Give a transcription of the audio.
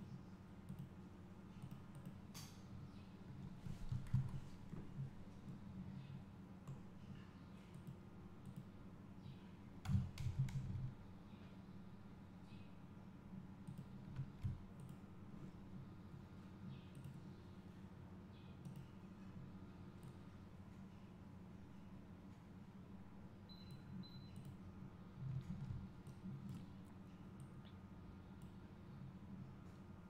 (no speech)